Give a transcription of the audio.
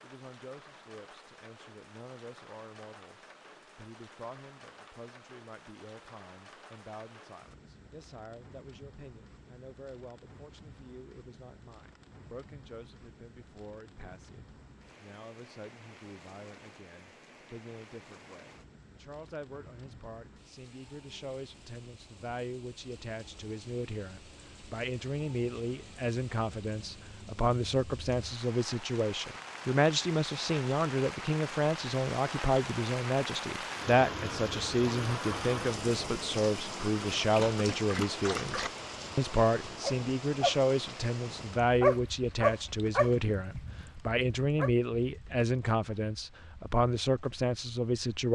It was on Joseph's lips to answer that none of us are immortal, but he bethought him that the pleasantry might be ill-timed, and bowed in silence. Yes, sire, that was your opinion, I know very well, but fortunately for you, it was not mine. Broken Joseph had been before impassive. Now of a sudden he grew violent again, but in a different way. Charles Edward, on his part, seemed eager to show his attendants the value which he attached to his new adherent, by entering immediately, as in confidence, upon the circumstances of his situation. Your Majesty must have seen yonder that the King of France is only occupied with his own Majesty. That, at such a season, he could think of this but serves to prove the shallow nature of his feelings. His part seemed eager to show his attendants the value which he attached to his new adherent, by entering immediately, as in confidence, upon the circumstances of his situation.